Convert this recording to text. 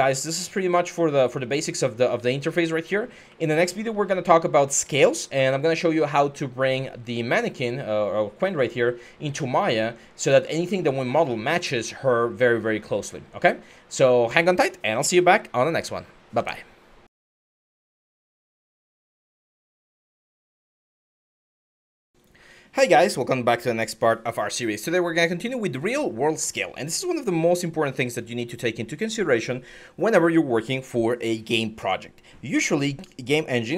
Guys, this is pretty much for the basics of the interface right here. In the next video, we're going to talk about scales, and I'm going to show you how to bring the mannequin or Quen right here into Maya so that anything that we model matches her very, very closely. Okay, so hang on tight, and I'll see you back on the next one. Bye bye. Hi guys, welcome back to the next part of our series. Today we're going to continue with real world scale, and this is one of the most important things that you need to take into consideration whenever you're working for a game project. Usually game engines